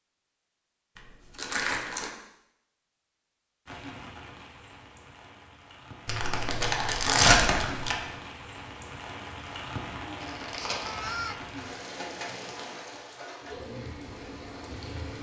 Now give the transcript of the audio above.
(no speech)